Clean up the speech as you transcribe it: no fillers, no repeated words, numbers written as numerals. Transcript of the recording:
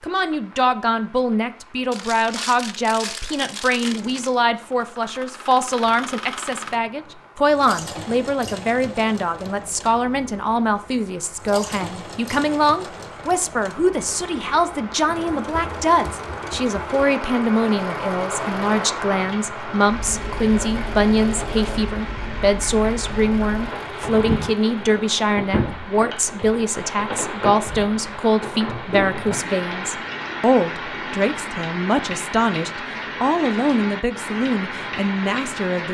Come on, you doggone bull-necked, beetle-browed, hog-jowled, peanut-brained, weasel-eyed four-flushers, false alarms, and excess baggage. Toil on, labor like a very bandog, and let Scholarment and all Malthusiasts go hang. You coming long? Whisper, who the sooty hell's the Johnny in the black duds? She is a hoary pandemonium of ills, enlarged glands, mumps, quinsy, bunions, hay fever, bed sores, ringworm, floating kidney, Derbyshire neck, warts, bilious attacks, gallstones, cold feet, varicose veins. Old, Drakestail, much astonished, all alone in the big saloon, and master of the